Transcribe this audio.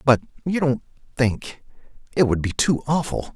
But you don't think it would be too awful